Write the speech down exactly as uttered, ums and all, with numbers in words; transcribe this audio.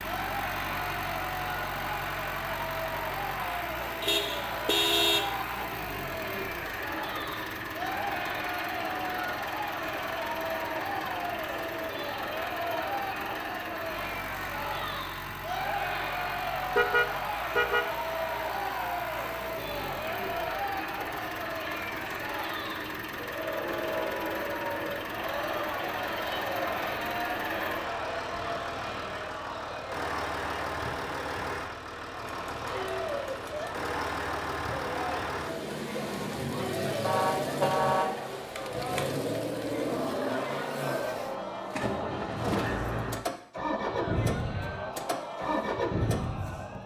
(no speech)